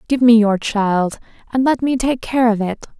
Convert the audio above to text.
Give me your child, and let me take care of it."